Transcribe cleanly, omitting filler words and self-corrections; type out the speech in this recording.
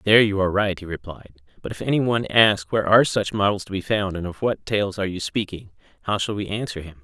"There you are right," he replied. "But if anyone asks where are such models to be found, and of what tales are you speaking, how shall we answer him?"